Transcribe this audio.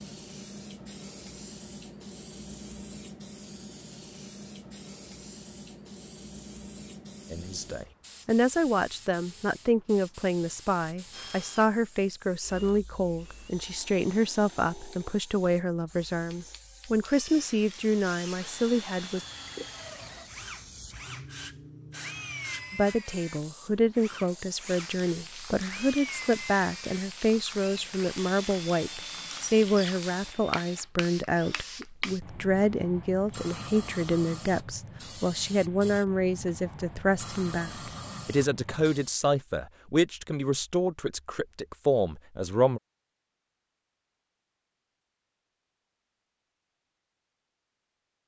in his day. And as I watched them, not thinking of playing the spy, I saw her face grow suddenly cold, and she straightened herself up and pushed away her lover's arms. When Christmas Eve drew nigh, my silly head was by the table, hooded and cloaked as for a journey. But her hood had slipped back, and her face rose from it marble white, save where her wrathful eyes burned out with dread and guilt and hatred in their depths, while she had one arm raised as if to thrust him back. It is a decoded cipher, which can be restored to its cryptic form, as Rom